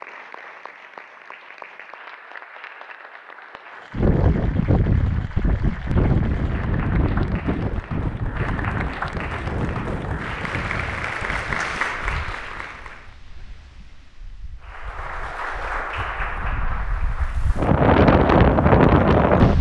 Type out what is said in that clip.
(no speech)